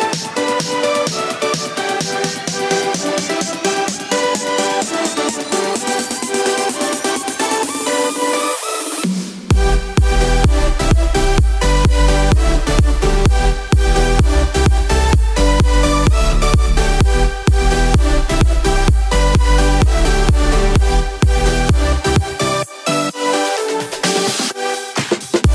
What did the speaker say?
(no speech)